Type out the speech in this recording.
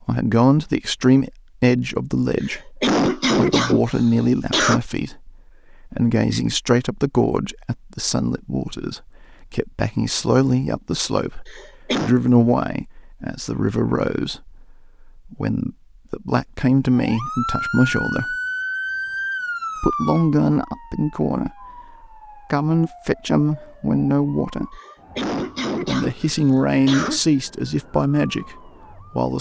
I had gone to the extreme edge of the ledge, where the water nearly lapped my feet, and gazing straight up the gorge at the sunlit waters, kept backing slowly up the slope, driven away as the river rose, when the black came to me and touched my shoulder. "Put long gun up in corner. Come and fetch 'em when no water." And the hissing rain ceased as if by magic, while the